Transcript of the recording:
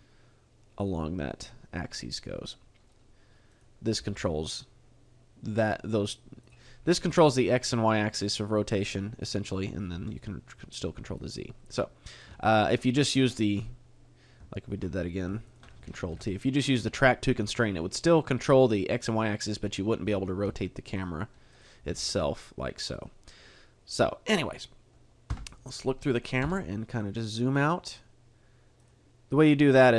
along that axis goes. This controls this controls the X and Y axis of rotation, essentially, and then you can still control the Z. So if you just use the, like we did that again, Control T, if you just use the track 2 constraint, it would still control the X and Y axis, but you wouldn't be able to rotate the camera itself like so. So anyways, let's look through the camera and kind of just zoom out. The way you do that